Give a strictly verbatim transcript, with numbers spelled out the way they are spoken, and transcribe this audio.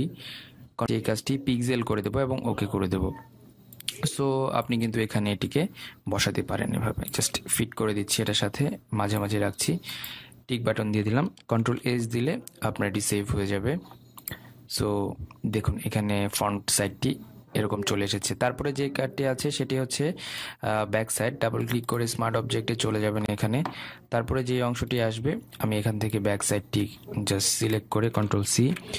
এই কাজটি পিক্সেল করে দেবো এবং ওকে করে দেবো। সো আপনি কিন্তু এখানে এটিকে বসাতে পারেন এভাবে, জাস্ট ফিট করে দিচ্ছি, এটার সাথে মাঝে মাঝে রাখছি, টিক বাটন দিয়ে দিলাম, কন্ট্রোল এস দিলে আপনার এটি সেভ হয়ে যাবে। সো দেখুন এখানে ফ্রন্ট সাইডটি এরকম চলে এসেছে। তারপরে যে কার্ডটি আছে সেটি হচ্ছে ব্যাক সাইড, ডাবল ক্লিক করে স্মার্ট অবজেক্টে চলে যাবেন এখানে। তারপরে যে অংশটি আসবে আমি এখান থেকে ব্যাক সাইডটি জাস্ট সিলেক্ট করে কন্ট্রোল সি